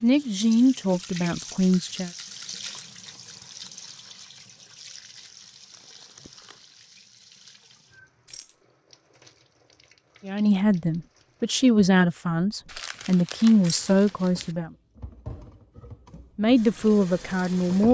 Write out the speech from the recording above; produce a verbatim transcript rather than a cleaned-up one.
Nick Jean talked about Queen's Chest. He only had them, but she was out of funds, and the king was so close about. Made the fool of a cardinal more